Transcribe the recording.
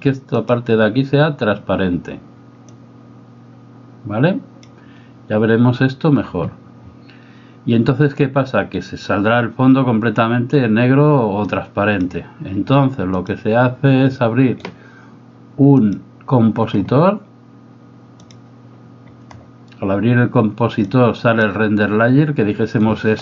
que esta parte de aquí sea transparente, ¿vale? Ya veremos esto mejor. Y entonces, ¿qué pasa? Que se saldrá el fondo completamente negro o transparente. Entonces lo que se hace es abrir un compositor. Al abrir el compositor sale el render layer, que dijésemos es